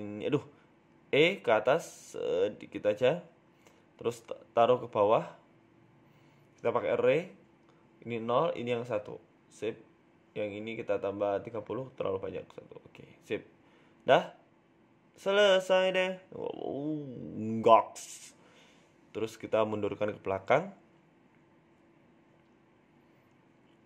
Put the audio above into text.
E ke atas sedikit aja, terus taruh ke bawah, kita pakai array, ini 0, ini yang 1, sip. Yang ini kita tambah 30, terlalu banyak 1, oke, sip. Dah selesai deh. Goks. Terus kita mundurkan ke belakang.